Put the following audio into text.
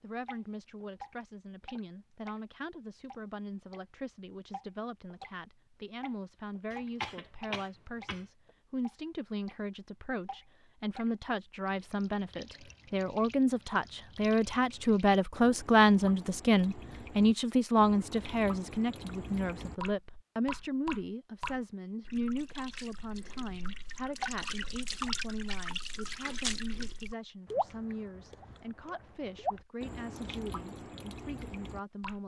the Reverend Mr. Wood expresses an opinion that on account of the superabundance of electricity which is developed in the cat, the animal is found very useful to paralyzed persons who instinctively encourage its approach, and from the touch derive some benefit. They are organs of touch. They are attached to a bed of close glands under the skin, and each of these long and stiff hairs is connected with the nerves of the lip. A Mr. Moody, of Sesmond, near Newcastle upon Tyne, had a cat in 1829, which had been in his possession for some years, and caught fish with great assiduity, and frequently brought them home